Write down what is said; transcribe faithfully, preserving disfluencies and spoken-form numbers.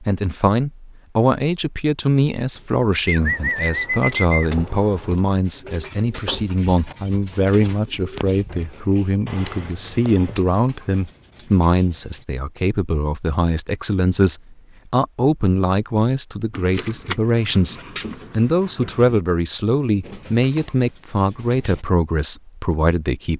And in fine, our age appeared to me as flourishing and as fertile in powerful minds as any preceding one. I'm very much afraid they threw him into the sea and drowned him. Minds, as they are capable of the highest excellences, are open likewise to the greatest aberrations, and those who travel very slowly may yet make far greater progress, provided they keep